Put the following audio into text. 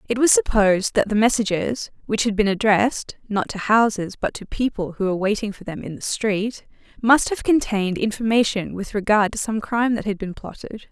It was supposed that the messages, which had been addressed not to houses but to people who were waiting for them in the street, must have contained information with regard to some crime that had been plotted.